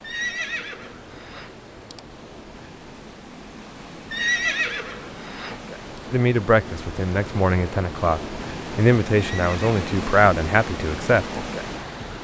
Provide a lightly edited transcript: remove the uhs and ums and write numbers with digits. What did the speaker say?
They me to breakfast with him next morning at 10 o'clock, an invitation I was only too proud and happy to accept.